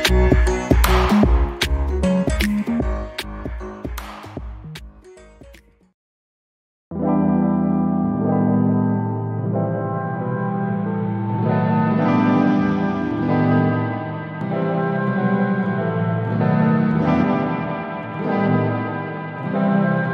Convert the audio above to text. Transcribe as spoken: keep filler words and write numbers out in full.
(no speech)